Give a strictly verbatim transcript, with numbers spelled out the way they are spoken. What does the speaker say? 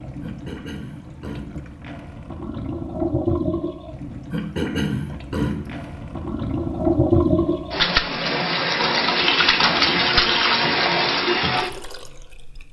(no speech)